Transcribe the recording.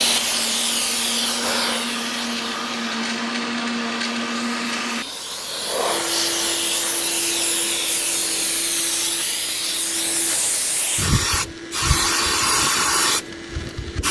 (no speech)